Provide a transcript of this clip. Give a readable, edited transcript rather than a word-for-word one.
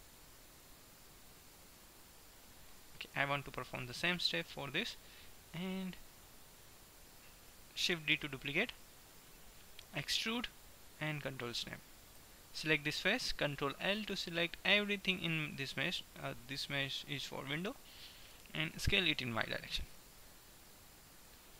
Okay, I want to perform the same step for this, and Shift D to duplicate, extrude and Control snap. Select this face, Control L to select everything in this mesh. This mesh is for window, and scale it in Y direction.